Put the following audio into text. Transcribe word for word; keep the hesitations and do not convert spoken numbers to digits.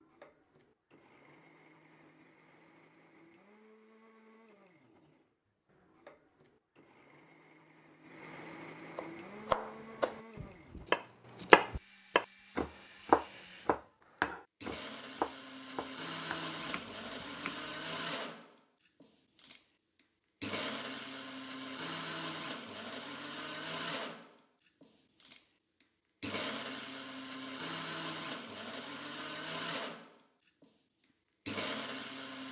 (no speech)